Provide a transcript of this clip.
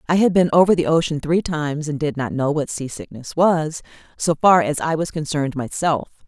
I had been over the ocean 3 times and did not know what seasickness was, so far as I was concerned myself.